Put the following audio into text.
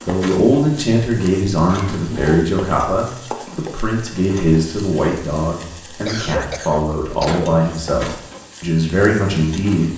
While the old enchanter gave his arm to the fairy Jocapa, the prince gave his to the white dog, and the cat followed all by himself. Very much indeed,